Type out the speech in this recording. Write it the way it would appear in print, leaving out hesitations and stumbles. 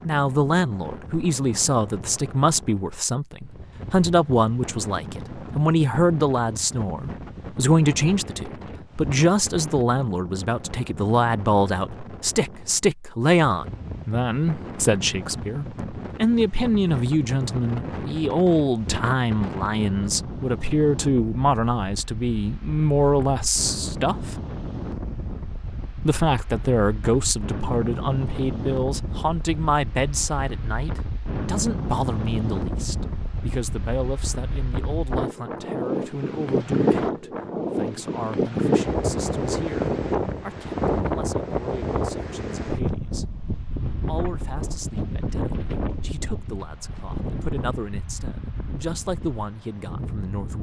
Now the landlord, who easily saw that the stick must be worth something, hunted up one which was like it, and when he heard the lad snore, was going to change the two. But just as the landlord was about to take it, the lad bawled out, "Stick, stick, lay on." "Then," said Shakespeare, "in the opinion of you gentlemen, the old-time lions would appear to modern eyes to be more or less stuff? The fact that there are ghosts of departed unpaid bills haunting my bedside at night doesn't bother me in the least, because the bailiffs that in the old life lent terror to an overdue account, thanks to our beneficent assistance here, are kept in the less agreeable sections of Hades. All were fast asleep at dead of night. He took the lad's cloth and put another in its stead, just like the one he had got from the north